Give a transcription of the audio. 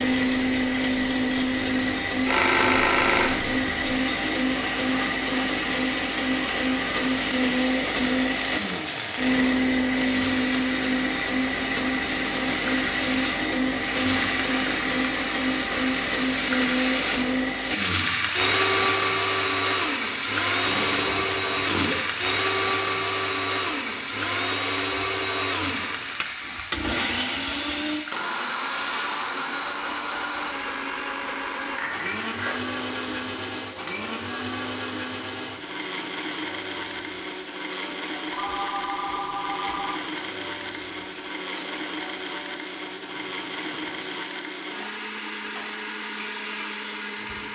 (no speech)